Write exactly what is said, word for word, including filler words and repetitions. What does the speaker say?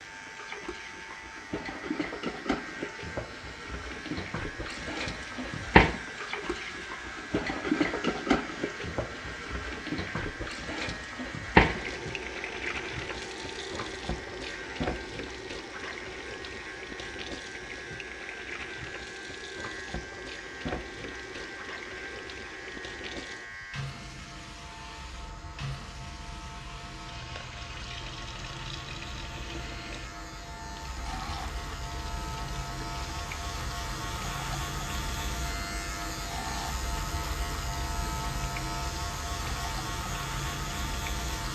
(no speech)